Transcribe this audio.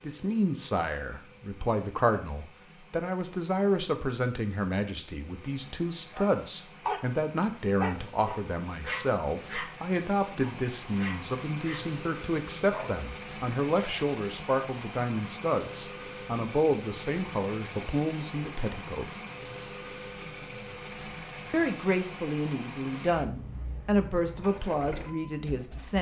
"This means, sire," replied the cardinal, "that I was desirous of presenting her Majesty with these 2 studs, and that, not daring to offer them myself, I adopted this means of inducing her to accept them." On her left shoulder sparkled the diamond studs, on a bow of the same color as the plumes in the petticoat. "Very gracefully and easily done," and a burst of applause greeted his dissent.